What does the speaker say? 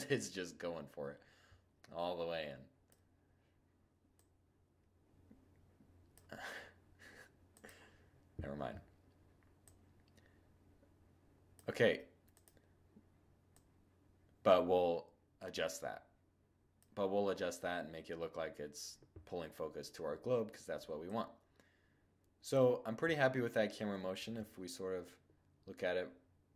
is just going for it all the way in. Never mind. Okay. But we'll adjust that. But we'll adjust that and make it look like it's pulling focus to our globe, because that's what we want. So I'm pretty happy with that camera motion if we sort of look at it